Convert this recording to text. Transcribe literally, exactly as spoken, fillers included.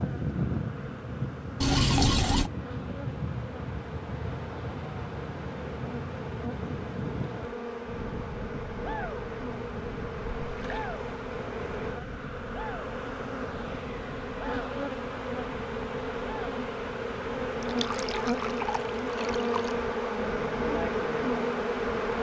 (no speech)